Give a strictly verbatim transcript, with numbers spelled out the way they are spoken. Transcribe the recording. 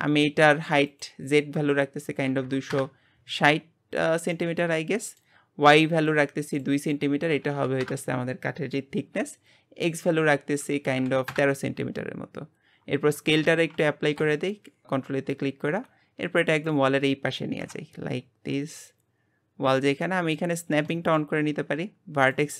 আমি এটার height Z value রাখতেছি কাইন্ড অফ দুইশো ষাট centimetre I guess, Y value রাখতেছি দুই সেন্টিমিটার, এটা হবে হইতেছে আমাদের কাঠের যে থিকনেস, এক্স ভ্যালু রাখতেছি কাইন্ড অফ তেরো সেন্টিমিটারের মতো। এরপর স্কেলটারে একটু অ্যাপ্লাই করে দিই কন্ট্রোলেতে ক্লিক করা, এরপর এটা একদম ওয়ালের এই পাশে নিয়ে যাই লাইক দিস। ওয়াল যেখানে আমি এখানে স্ন্যাপিংটা অন করে নিতে পারি, ভার্টেক্স